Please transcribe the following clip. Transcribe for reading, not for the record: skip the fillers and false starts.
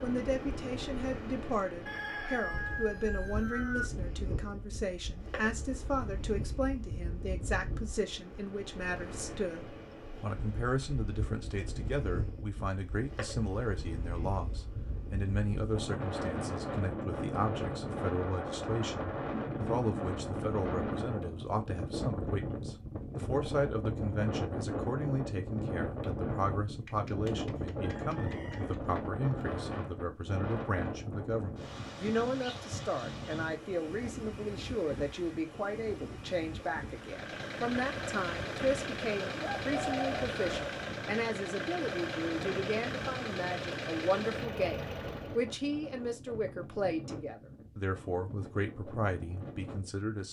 When the deputation had departed, Harold, who had been a wondering listener to the conversation, asked his father to explain to him the exact position in which matters stood. On a comparison of the different states together, we find a great dissimilarity in their laws, and in many other circumstances connected with the objects of federal legislation, with all of which the federal representatives ought to have some acquaintance. The foresight of the convention has accordingly taken care that the progress of population may be accompanied with a proper increase of the representative branch of the government. You know enough to start, and I feel reasonably sure that you will be quite able to change back again. From that time, Chris became increasingly proficient, and as his ability grew, he began to find magic a wonderful game, which he and Mr. Wicker played together. Therefore, with great propriety, be considered as